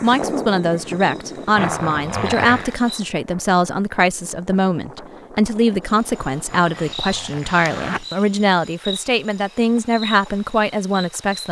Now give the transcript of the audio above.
Mike's was one of those direct, honest minds which are apt to concentrate themselves on the crisis of the moment, and to leave the consequence out of the question entirely. Originality for the statement that things never happen quite as one expects them